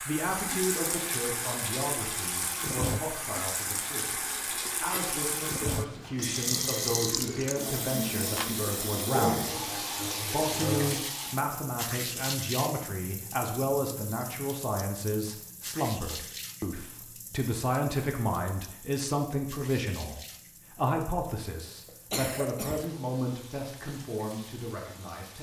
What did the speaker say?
The attitude of the church on geography was hostile to the church, as witness the persecutions of those who dared to venture that the earth was round. Botany, mathematics, and geometry, as well as the natural sciences, slumbered. Truth, to the scientific mind, is something provisional, a hypothesis that for the present moment best conforms to the recognized